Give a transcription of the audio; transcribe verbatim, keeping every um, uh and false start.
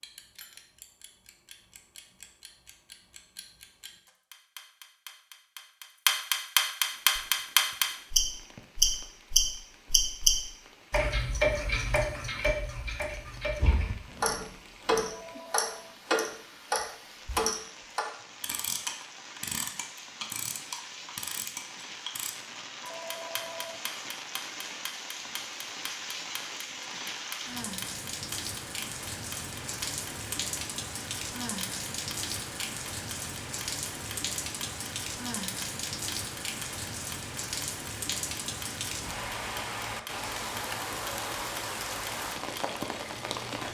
(no speech)